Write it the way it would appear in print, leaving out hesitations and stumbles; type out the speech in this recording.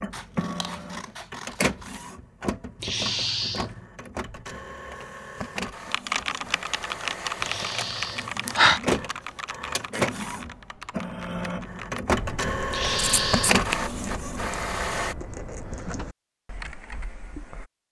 (no speech)